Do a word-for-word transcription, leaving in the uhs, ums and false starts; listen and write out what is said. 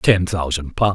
ten thousand plus.